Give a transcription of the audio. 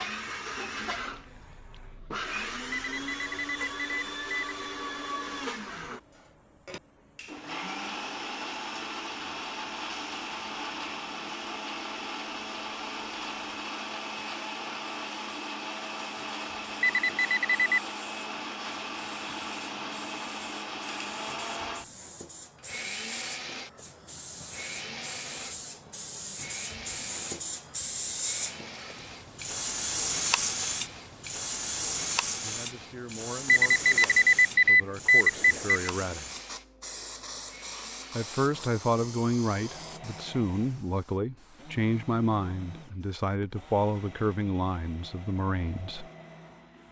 Steer more and more to the right, so that our course is very erratic. At first I thought of going right, but soon, luckily, changed my mind and decided to follow the curving lines of the moraines.